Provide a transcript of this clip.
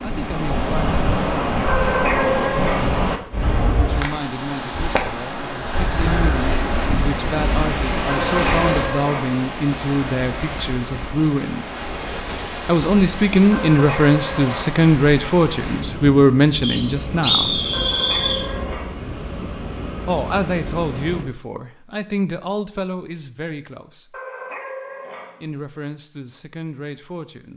I think that means fun. Which reminded me of a TikTok of a sickly movie in which bad artists are so fond of delving into their pictures of ruin. I was only speaking in reference to the second-rate fortunes we were mentioning just now. Oh, as I told you before, I think the old fellow is very close. In reference to the second-rate fortunes